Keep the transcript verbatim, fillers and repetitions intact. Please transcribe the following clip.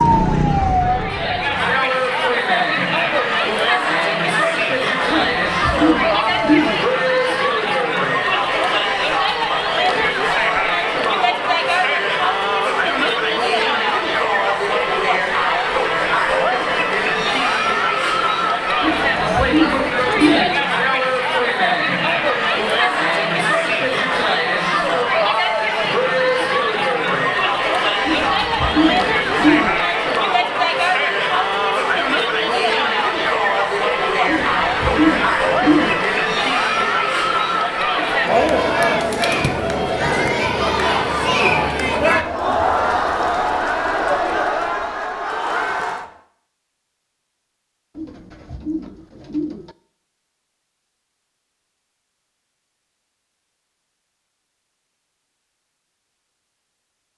(no speech)